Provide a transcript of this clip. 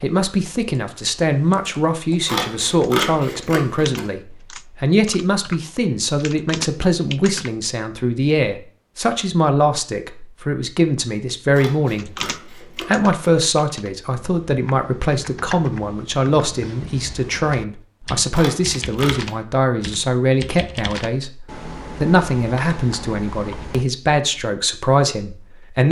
It must be thick enough to stand much rough usage of a sort which I will explain presently, and yet it must be thin so that it makes a pleasant whistling sound through the air. Such is my last stick, for it was given to me this very morning. At my first sight of it, I thought that it might replace the common one which I lost in an Easter train. I suppose this is the reason why diaries are so rarely kept nowadays, that nothing ever happens to anybody. His bad strokes surprise him, and